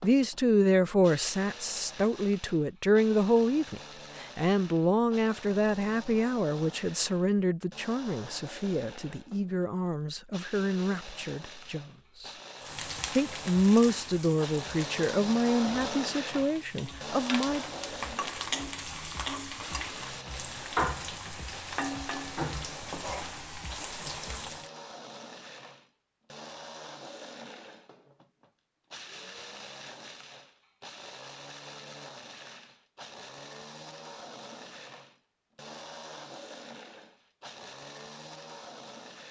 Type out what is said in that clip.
These two, therefore, sat stoutly to it during the whole evening, and long after that happy hour which had surrendered the charming Sophia to the eager arms of her enraptured Jones. Think, most adorable creature, of my unhappy situation, of my...